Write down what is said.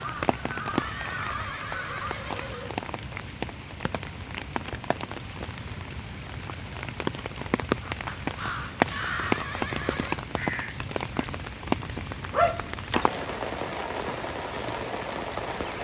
(no speech)